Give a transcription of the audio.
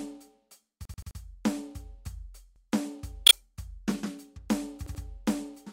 (no speech)